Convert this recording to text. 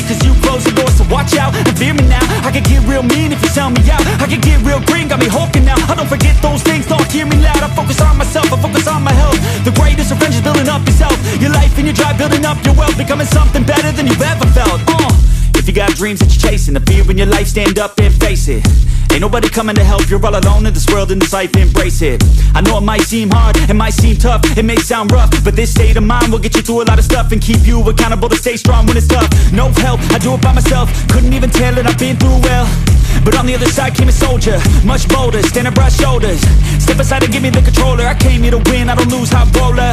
cause you close the door, so watch out and fear me now. I can get real mean if you sell me out. I can get real green, got me hulking now. I don't forget those things, don't hear me loud. I focus on myself, I focus on my health. The greatest revenge is building up yourself. Your life and your drive, building up your wealth, becoming something better than you've ever felt. If you got dreams that you're chasing, the fear in your life, stand up and face it. Ain't nobody coming to help, you're all alone in this world, in this life, embrace it. I know it might seem hard, it might seem tough, it may sound rough, but this state of mind will get you through a lot of stuff and keep you accountable to stay strong when it's tough. No help, I do it by myself, couldn't even tell it I've been through well. But on the other side came a soldier, much bolder, standing broad shoulders. Step aside and give me the controller, I came here to win, I don't lose, high roller.